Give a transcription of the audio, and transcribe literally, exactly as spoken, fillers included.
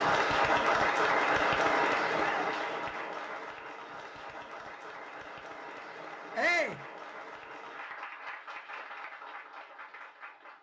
Hey!